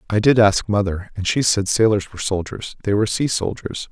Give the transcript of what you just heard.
I did ask Mother, and she said sailors were soldiers. They were sea soldiers.